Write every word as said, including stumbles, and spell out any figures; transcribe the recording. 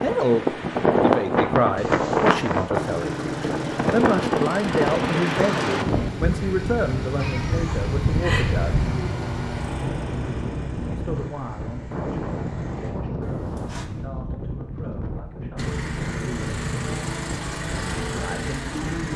"Help!" he vaguely cried. Was she not a fairy creature? Then rushed blindly out from his bedroom, whence he returned the moment later with the water jug. He stood a while on the threshold, watching the river dart to and fro like a shuttle. I can see